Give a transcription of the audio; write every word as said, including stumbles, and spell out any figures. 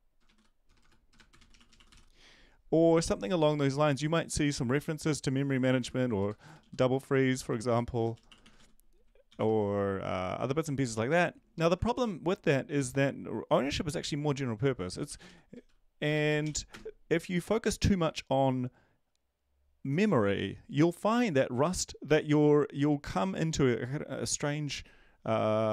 Or something along those lines. You might see some references to memory management or double freeze, for example, or uh, other bits and pieces like that. Now, the problem with that is that ownership is actually more general purpose. It's and if you focus too much on memory, you'll find that Rust that you're you'll come into a, a strange uh,